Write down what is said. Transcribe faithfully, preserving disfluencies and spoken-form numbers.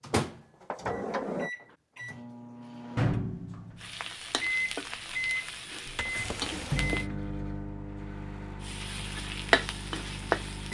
(no speech)